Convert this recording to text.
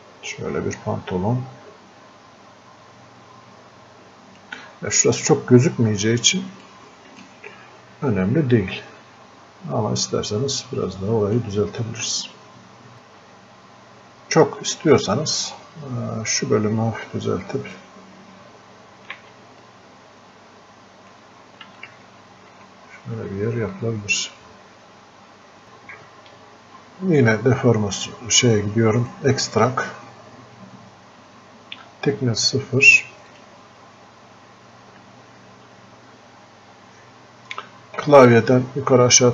Şöyle bir pantolon. Şurası çok gözükmeyeceği için önemli değil. Ama isterseniz biraz daha orayı düzeltebiliriz. Çok istiyorsanız şu bölümü hafif düzeltip şöyle bir yer yapılabilir. Yine deformasyon şeye gidiyorum. Extract. Thickness 0. Klavyeden yukarı aşağı